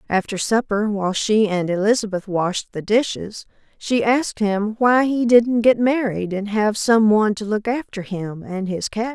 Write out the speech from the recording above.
After supper, while she and Elizabeth washed the dishes, she asked him why he didn't get married and have someone to look after him and his cat.